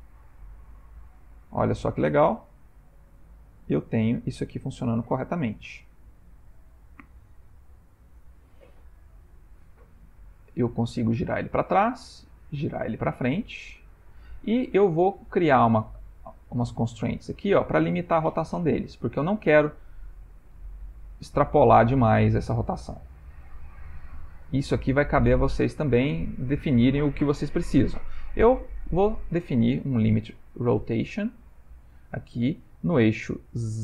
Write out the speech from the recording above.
Olha só que legal. Eu tenho isso aqui funcionando corretamente. Eu consigo girar ele para trás, girar ele para frente. E eu vou criar umas constraints aqui para limitar a rotação deles, porque eu não quero extrapolar demais essa rotação. Isso aqui vai caber a vocês também definirem o que vocês precisam. Eu vou definir um limit rotation aqui no eixo